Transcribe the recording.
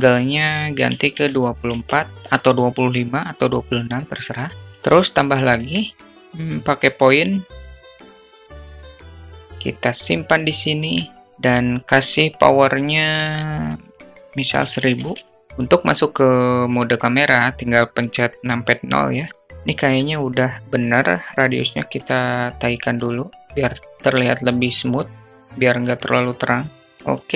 tanggalnya ganti ke 24 atau 25 atau 26 terserah. Terus tambah lagi pakai poin, kita simpan di sini dan kasih powernya misal 1000. Untuk masuk ke mode kamera tinggal pencet numpad 0 ya. Ini kayaknya udah benar, radiusnya kita taikan dulu biar terlihat lebih smooth, biar nggak terlalu terang. Oke,